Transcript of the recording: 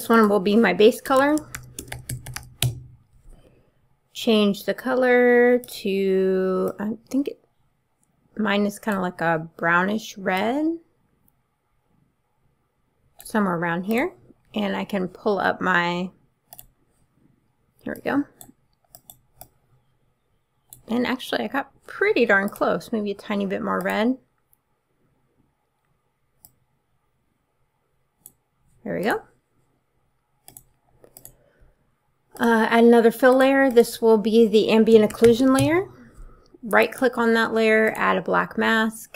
This one will be my base color. Change the color to, I think mine is kind of like a brownish red, somewhere around here. And I can pull up my, here we go. And actually I got pretty darn close, maybe a tiny bit more red. There we go. Add another fill layer. This will be the ambient occlusion layer. Right click on that layer, add a black mask,